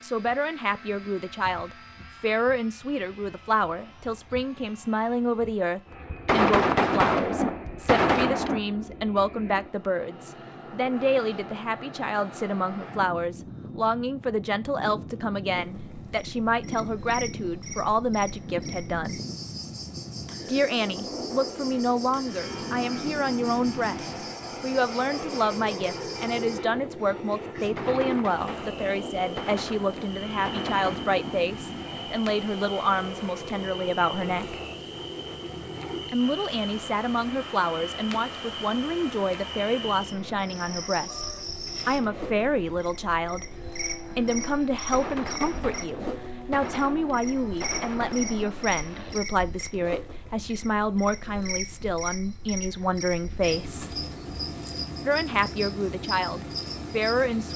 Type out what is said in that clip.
So better and happier grew the child, fairer and sweeter grew the flower, till spring came smiling over the earth, and woke the flowers, set free the streams, and welcomed back the birds. Then daily did the happy child sit among her flowers, longing for the gentle elf to come again, that she might tell her gratitude for all the magic gift had done. "Dear Annie, look for me no longer, I am here on your own breast, for you have learned to love my gift, and it has done its work most faithfully and well," the fairy said, as she looked into the happy child's bright face, and laid her little arms most tenderly about her neck. And little Annie sat among her flowers, and watched with wondering joy the fairy blossom shining on her breast. "I am a fairy, little child, and am come to help and comfort you. Now tell me why you weep, and let me be your friend," replied the spirit, as she smiled more kindly still on Annie's wondering face. Better and happier grew the child, fairer and